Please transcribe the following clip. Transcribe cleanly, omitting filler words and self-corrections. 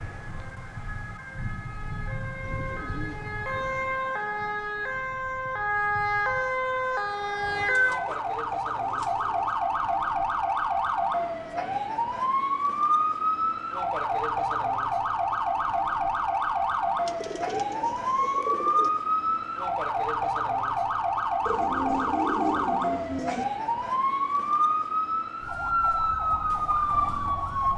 (no speech)